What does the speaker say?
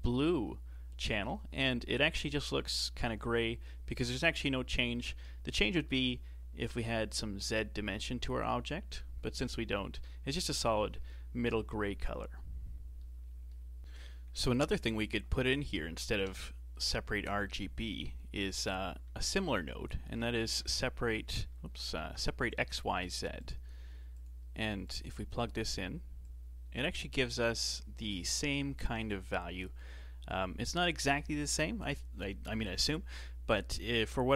blue channel, and it actually just looks kind of gray because there's actually no change. The change would be if we had some Z dimension to our object, but since we don't, it's just a solid middle gray color. So another thing we could put in here instead of separate RGB is a similar node, and that is separate XYZ. And if we plug this in, it actually gives us the same kind of value. It's not exactly the same, I mean I assume, but for what